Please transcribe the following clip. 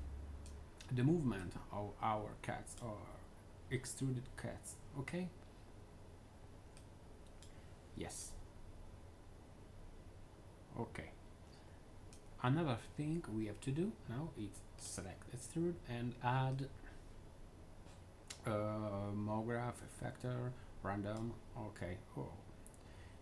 the movement of our cats or extruded cats. Okay, yes. Okay, another thing we have to do now is select extrude and add MoGraph, effector, random. Okay,